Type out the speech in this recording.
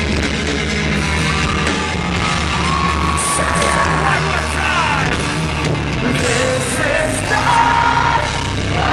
(no speech)